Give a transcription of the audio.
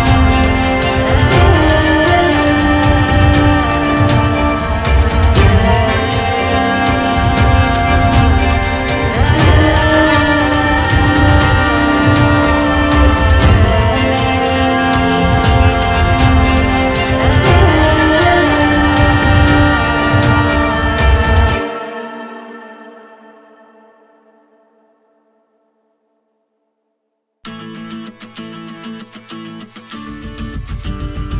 (no speech)